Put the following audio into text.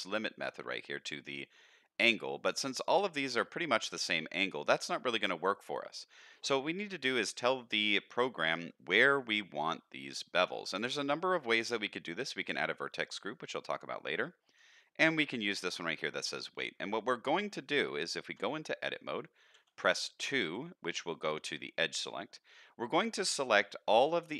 limit method right here to the angle, but since all of these are pretty much the same angle, that's not really going to work for us. So what we need to do is tell the program where we want these bevels. And there's a number of ways that we could do this. We can add a vertex group, which I'll talk about later. And we can use this one right here that says wait. And what we're going to do is if we go into edit mode, press 2, which will go to the edge select, we're going to select all of the